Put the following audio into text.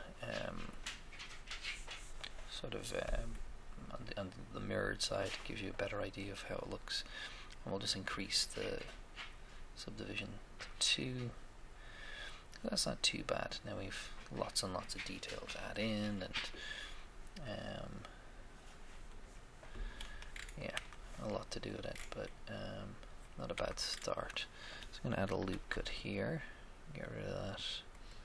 sort of on the mirrored side, gives you a better idea of how it looks. And we'll just increase the subdivision to 2. That's not too bad. Now we've lots and lots of detail to add in, and yeah, a lot to do with it, but not a bad start. So I'm going to add a loop cut here, get rid of that.